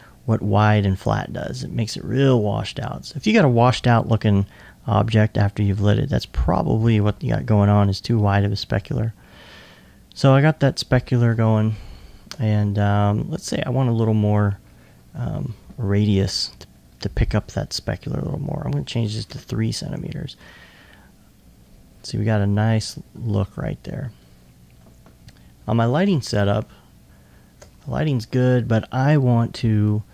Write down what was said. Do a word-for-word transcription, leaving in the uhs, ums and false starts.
what wide and flat does. It makes it real washed out. So if you got a washed out looking object after you've lit it, that's probably what you got going on, is too wide of a specular. So I got that specular going, and um, let's say I want a little more um, radius to, to pick up that specular a little more. I'm going to change this to three centimeters. See, we got a nice look right there. On my lighting setup, the lighting's good, but I want to